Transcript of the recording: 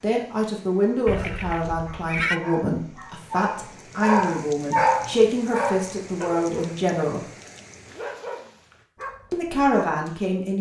Then out of the window of the caravan climbed a woman, a fat, angry woman, shaking her fist at the world in general. The caravan came in